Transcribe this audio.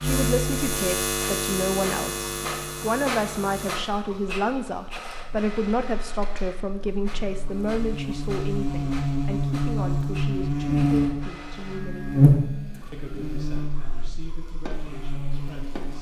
She would listen to Ted, but to no one else. One of us might have shouted his lungs out, but it would not have stopped her from giving chase the moment she saw anything, and keeping on till she was too dead to move any further.